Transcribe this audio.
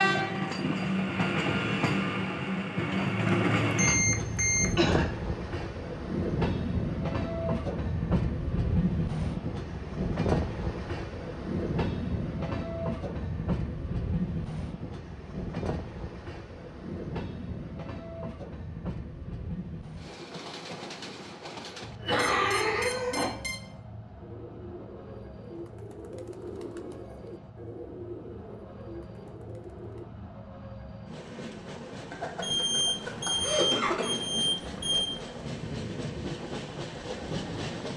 (no speech)